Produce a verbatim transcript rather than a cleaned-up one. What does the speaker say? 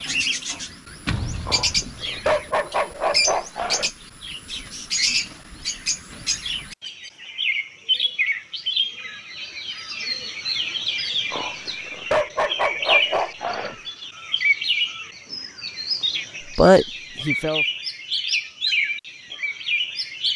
But he fell